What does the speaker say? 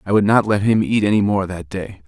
I would not let him eat any more that day.